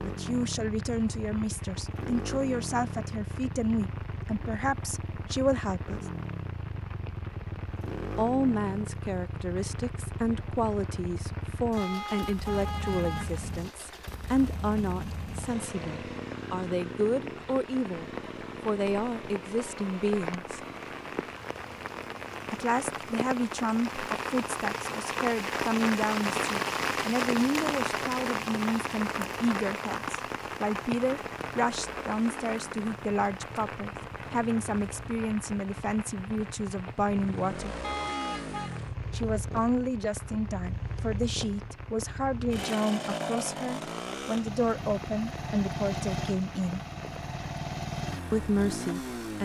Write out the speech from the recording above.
But you shall return to your mistress, and throw yourself at her feet and weep, and perhaps she will help us. All man's characteristics and qualities form an intellectual existence, and are not sensible. Are they good or evil? For they are existing beings. At last, the heavy trum of footsteps was heard coming down the street, and every window was crowded in an instant with eager heads, while Peter rushed downstairs to hit the large poppers, having some experience in the defensive virtues of boiling water. She was only just in time, for the sheet was hardly drawn across her when the door opened and the porter came in. With mercy